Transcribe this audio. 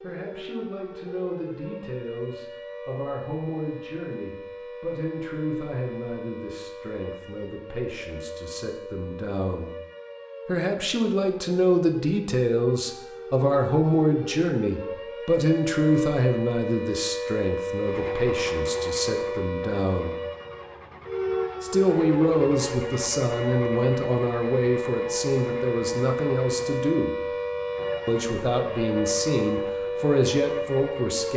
Perhaps you would like to know the details of our homeward journey, but in truth I have neither the strength nor the patience to set them down. Perhaps you would like to know the details of our homeward journey, but in truth I have neither the strength nor the patience to set them down. Still we rose with the sun and went on our way, for it seemed that there was nothing else to do. Without being seen, for as yet folk were